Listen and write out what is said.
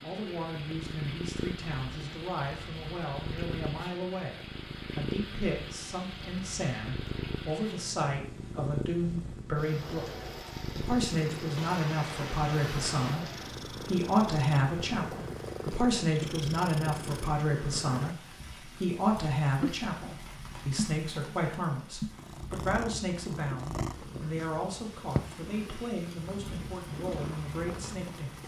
All the water used in these 3 towns is derived from a well nearly a mile away, a deep pit sunk in sand over the site of a dune-buried brook. The parsonage was not enough for Padre Passanha. He ought to have a chapel. The parsonage was not enough for Padre Passanha. He ought to have a chapel. These snakes are quite harmless, but rattlesnakes abound, and they are also caught, for they play the most important role in the great snake dance.